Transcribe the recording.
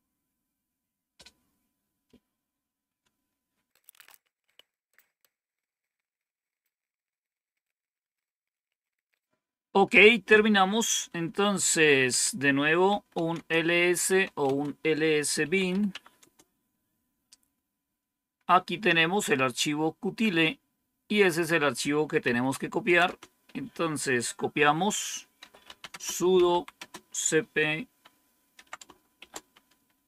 Ok, terminamos. Entonces, de nuevo, un ls o un ls-bin. Aquí tenemos el archivo qtile y ese es el archivo que tenemos que copiar. Entonces, copiamos sudo cp